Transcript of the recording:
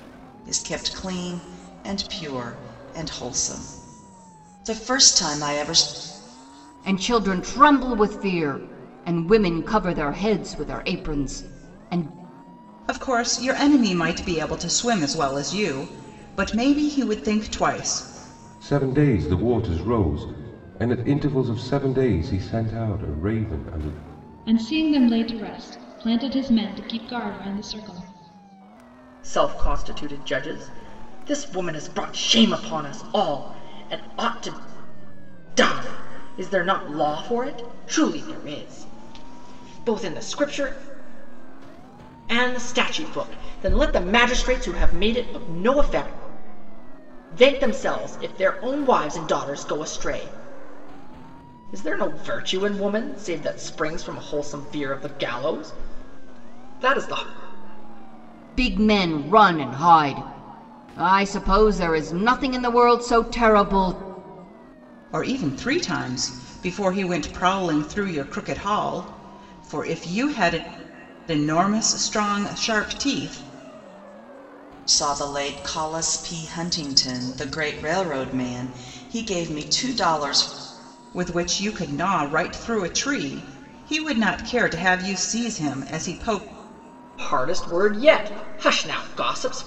is kept clean and pure and wholesome. The first time I ever... And children tremble with fear, and women cover their heads with their aprons, and... Of course, your enemy might be able to swim as well as you, but maybe he would think twice. 7 days the waters rose, and at intervals of 7 days he sent out a raven and seeing them laid to rest, planted his men to keep guard round the circle. Self-constituted judges, this woman has brought shame upon us all, and ought to die. Is there not law for it? Truly there is, both in the scripture and the statute book. Then let the magistrates who have made it of no effect vent themselves if their own wives and daughters go astray. Is there no virtue in woman, save that springs from a wholesome fear of the gallows? That is the... Big men run and hide. I suppose there is nothing in the world so terrible. Or even 3 times, before he went prowling through your crooked hall. For if you had enormous, strong, sharp teeth... Saw the late Collis P. Huntington, the great railroad man. He gave me $2 with which you could gnaw right through a tree. He would not care to have you seize him as he poked... Hardest word yet. Hush now, gossips.